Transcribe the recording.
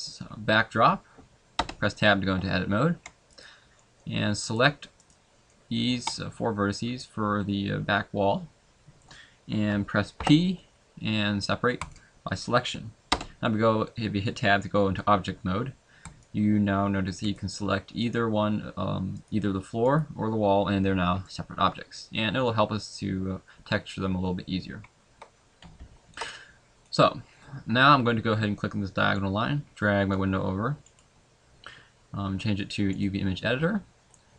So backdrop, press tab to go into edit mode, and select these 4 vertices for the back wall, and press P and separate by selection. Now if you hit tab to go into object mode, you now notice that you can select either one, either the floor or the wall, and they're now separate objects. And it will help us to texture them a little bit easier. So now I'm going to go ahead and click on this diagonal line, drag my window over, change it to UV Image Editor,